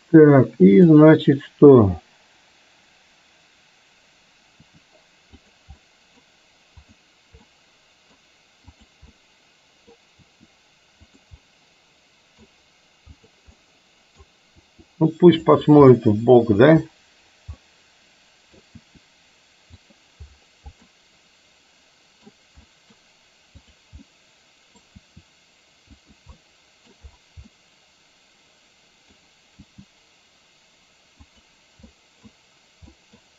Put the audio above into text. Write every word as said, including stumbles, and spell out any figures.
Так, и значит что? Ну пусть посмотрит в бок, да?